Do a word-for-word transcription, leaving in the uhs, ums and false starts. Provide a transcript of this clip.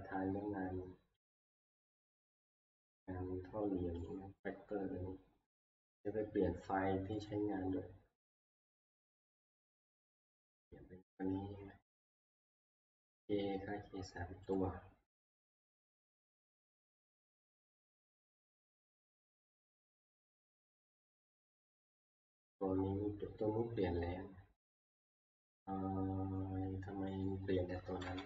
ทานเรื่องงานงานท่อเหลี่ยมแฟกเตอร์อะไรนี้จะไปเปลี่ยนไฟล์ที่ใช้งานด้วยเปลี่ยนเป็นตัวนี้ K ค่า K สามตัวตัวนี้ตัวนู้นเปลี่ยนแล้วเอ่อทำไมเปลี่ยนแต่ตัวนั้น